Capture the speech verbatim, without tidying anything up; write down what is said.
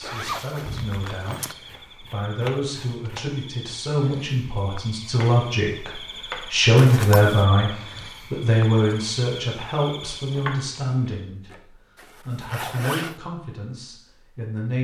was felt, no doubt, by those who attributed so much importance to logic, showing thereby that they were in search of helps for the understanding, and had no confidence in the nature